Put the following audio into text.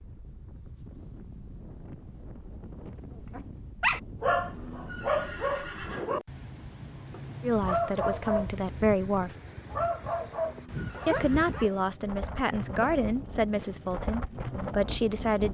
Realized that it was coming to that very wharf. It could not be lost in Miss Patten's garden, said Mrs. Fulton, but she decided